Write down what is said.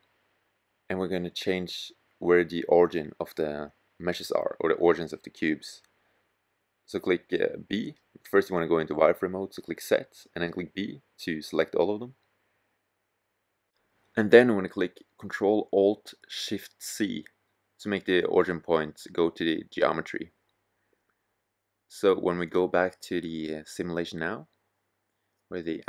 and we're going to change where the origin of the meshes are, or the origins of the cubes. So click B. First you want to go into wireframe mode, so click Set, and then click B to select all of them. And then we want to click Ctrl-Alt-Shift-C to make the origin point go to the geometry. So when we go back to the simulation now, where the